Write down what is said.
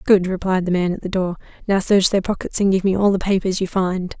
"Good," replied the man at the door. "Now search their pockets and give me all the papers you find."